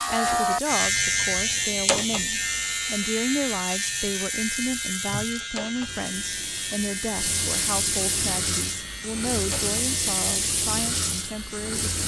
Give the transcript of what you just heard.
As for the dogs, of course, there were many, and during their lives they were intimate and valued family friends, and their deaths were household tragedies. We'll know joy and sorrow, triumph and temporary defeat.